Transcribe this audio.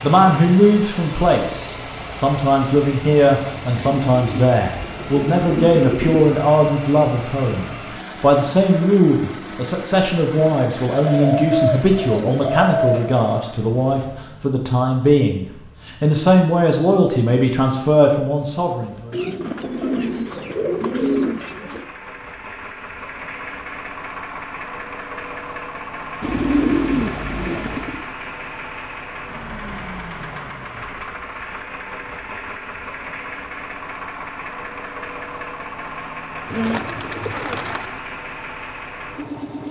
The man who moves from place, sometimes living here and sometimes there, will never gain a pure and ardent love of home. By the same rule, a succession of wives will only induce an habitual or mechanical regard to the wife for the time being, in the same way as loyalty may be transferred from one sovereign to another.